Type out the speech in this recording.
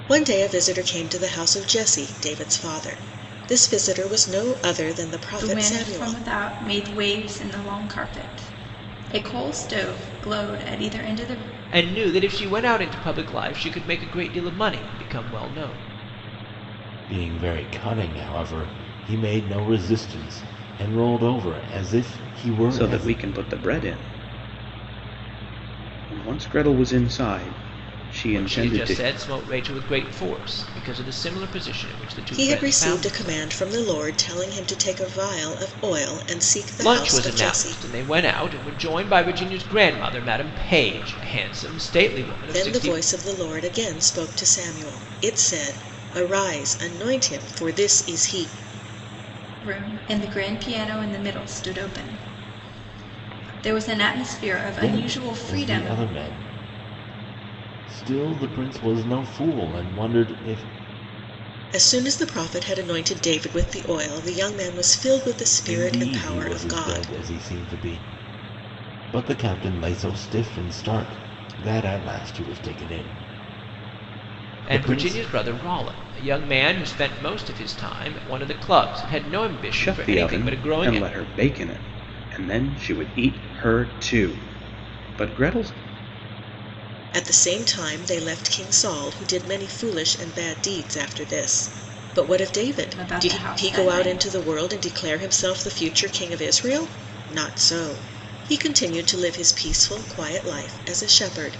One day a visitor came to the house of Jesse, David's father. This visitor was no other than the prophet Samuel. The wind from without made waves in the long carpet. A coal stove glowed at either end of the room, and knew that if she went out into public life she could make a great deal of money and become well known. Being very cunning, however, he made no resistance and rolled over as if he were... So that we can put the bread in. And once Gretel was inside, she intended to... She just said smote Rachel with great force, because of the similar position in which the two friends found. He had received a command from the Lord telling him to take a vial of oil and seek the house of Jesse. Lunch was announced, and they went out and were joined by Virginia's grandmother, Madame Page, a handsome, stately woman of 60. Then the voice of the Lord again spoke to Samuel. It said, "Arise, anoint him, for this is he." Room, and the grand piano in the middle stood open. There was an atmosphere of unusual freedom. The other men. Still, the prince was no fool, and wondered if... As soon as the prophet had anointed David with the oil, the young man was filled with the spirit and power of God. As he seemed to be. But the captain lay so stiff and stark that at last he was taken in. And Virginia's brother Rollin, a young man who spent most of his time at one of the clubs and had no ambition for anything but a growing and let her bake in it, and then she would eat her too. But Gretel's... At the same time they left King Saul, who did many foolish and bad deeds after this. But what of David? Did he go out into the world and declare himself the future king of Israel? Not so. He continued to live his peaceful, quiet life as a shepherd.